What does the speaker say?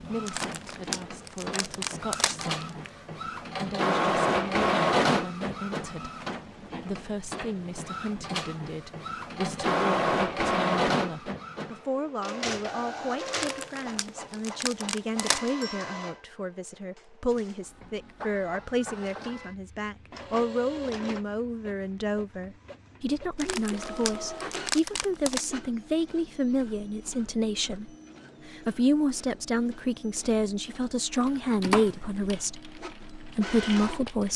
Millicent had asked for a little Scotch song, and I was just in when they entered. The first thing Mr. Huntingdon did was to walk up to Mandela. Before long, they were all quite good friends, and the children began to play with their unlooked-for visitor, pulling his thick fur or placing their feet on his back, or rolling him over and over. He did not recognize the voice, even though there was something vaguely familiar in its intonation. A few more steps down the creaking stairs and she felt a strong hand laid upon her wrist, and heard a muffled voice